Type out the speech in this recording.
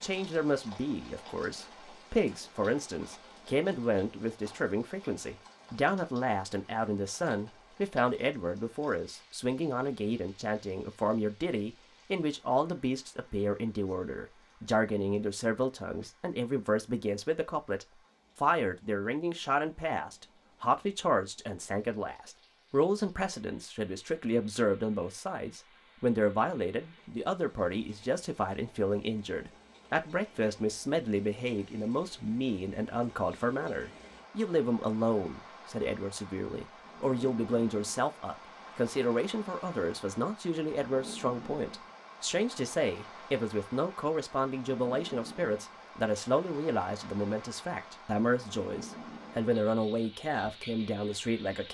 change there must be, of course. Pigs, for instance, came and went with disturbing frequency. Down at last and out in the sun, we found Edward before us, swinging on a gate and chanting a farmyard ditty in which all the beasts appear in due order, jargoning into several tongues, and every verse begins with the couplet, "Fired, their ringing shot and passed, hotly charged and sank at last." Rules and precedents should be strictly observed on both sides. When they're violated, the other party is justified in feeling injured. At breakfast, Miss Smedley behaved in a most mean and uncalled for manner. "You leave 'em alone," said Edward severely, "or you'll be blamed yourself up." Consideration for others was not usually Edward's strong point. Strange to say, it was with no corresponding jubilation of spirits that I slowly realized the momentous fact. Amorous joys. And when a runaway calf came down the street like a